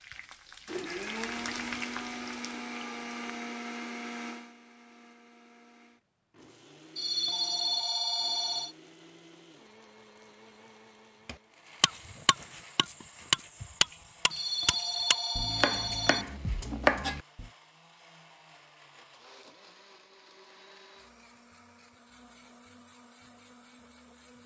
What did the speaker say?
(no speech)